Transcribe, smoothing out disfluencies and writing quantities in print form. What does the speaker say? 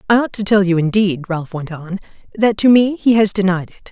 "I ought to tell you indeed," Ralph went on, "that to me he has denied it.